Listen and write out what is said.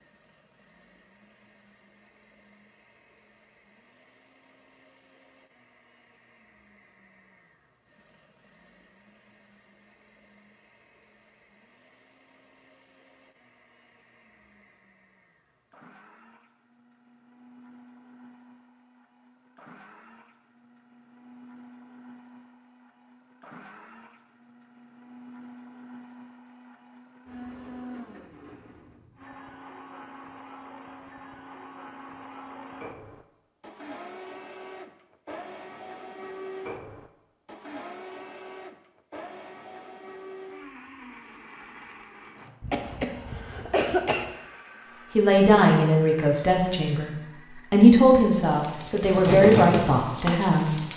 He lay dying in Enrico's death chamber, and he told himself that they were very right thoughts to have.